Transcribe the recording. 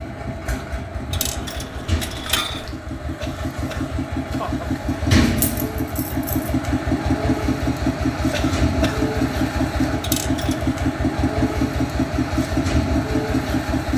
(no speech)